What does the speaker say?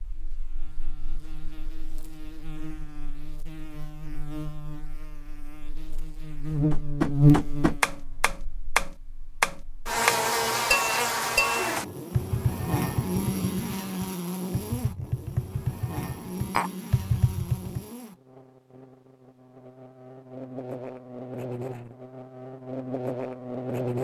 (no speech)